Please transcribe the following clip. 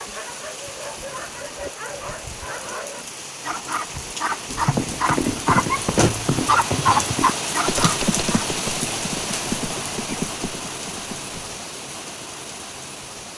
(no speech)